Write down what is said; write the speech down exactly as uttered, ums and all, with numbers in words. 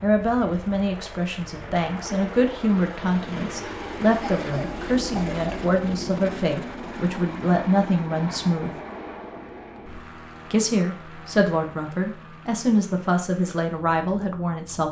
Arabella, with many expressions of thanks, and a good humoured countenance, left the room, cursing the untowardness of her fate, which would let nothing run smooth. "Kiss here," said Lord Rufford, as soon as the fuss of his late arrival had worn itself